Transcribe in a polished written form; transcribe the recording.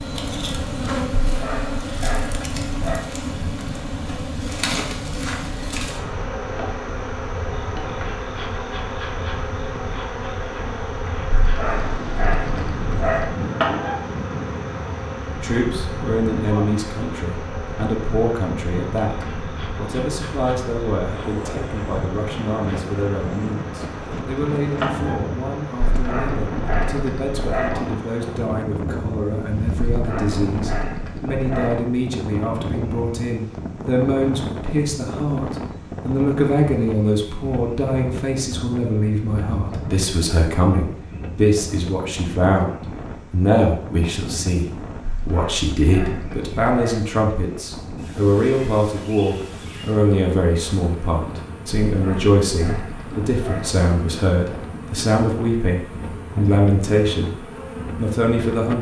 Troops were in an enemy's country, and a poor country at that. Whatever supplies there were had been taken by the Russian armies for their own means. They were laid in for one after another, until the beds were emptied of those dying of cholera and every other disease. Many died immediately after being brought in. Their moans would pierce the heart, and the look of agony on those poor, dying faces will never leave my heart. This was her coming. This is what she found. Now we shall see what she did. But banners and trumpets, though a real part of war, are only a very small part. Singing and rejoicing, a different sound was heard, the sound of weeping and lamentation, not only for the